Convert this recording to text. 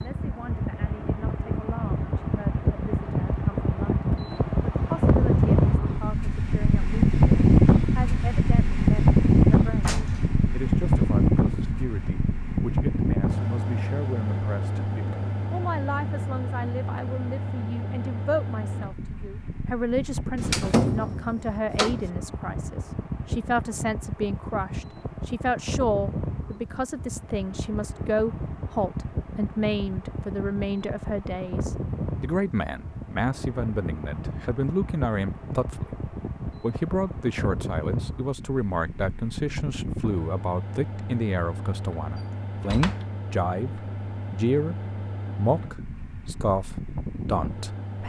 Leslie wondered that Annie did not take alarm when she heard that her visitor had come from London, but the possibility of Mr. Parker securing a room had evidently left her brain. It is justified because the security which it demands must be shared with an oppressed people. All my life, as long as I live, I will live for you and devote myself to you. Her religious principles did not come to her aid in this crisis. She felt a sense of being crushed. She felt sure that because of this thing she must go halt and maimed for the remainder of her days. The great man, massive and benignant, had been looking at him thoughtfully. When he broke the short silence, it was to remark that concessions flew about thick in the air of Costaguana. Fling, jibe, jeer, mock, scoff, taunt.